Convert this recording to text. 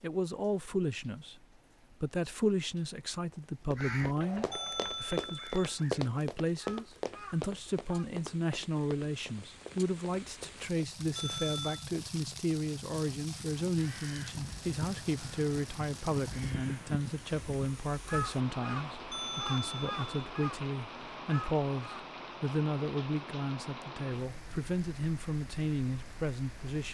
It was all foolishness, but that foolishness excited the public mind, affected persons in high places, and touched upon international relations. He would have liked to trace this affair back to its mysterious origin for his own information. He's housekeeper to a retired publican and attends a chapel in Park Place sometimes, the constable uttered weightily, and paused, with another oblique glance at the table, prevented him from attaining his present position.